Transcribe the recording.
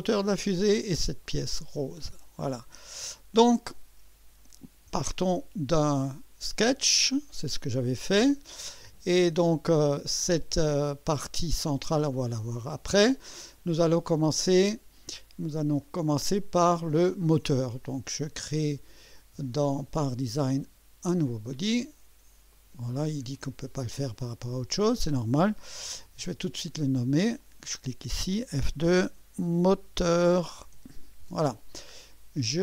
hauteur de la fusée et cette pièce rose. Voilà. Donc, partons d'un sketch, c'est ce que j'avais fait. Et donc, cette partie centrale, on va la voir après. Nous allons commencer par le moteur. Donc, je crée dans Part Design un nouveau body. Voilà, il dit qu'on ne peut pas le faire par rapport à autre chose, c'est normal. Je vais tout de suite le nommer. Je clique ici, F2, moteur. Voilà. Je